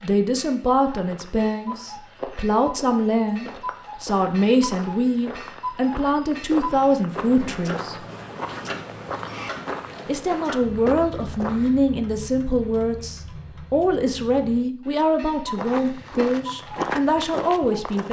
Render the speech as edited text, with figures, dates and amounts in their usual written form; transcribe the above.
They disembarked on its banks, plowed some land, sowed maize and wheat, and planted 2,000 fruit trees. Is there not a world of meaning in the simple words, "All is ready, we are about to go, Fish, and I shall always be